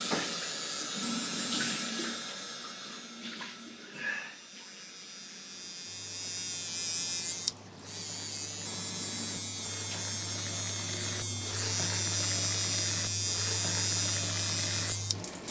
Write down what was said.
(no speech)